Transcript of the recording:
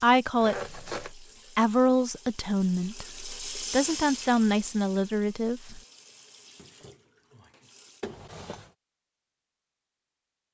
I call it Averil's Atonement. Doesn't that sound nice and alliterative?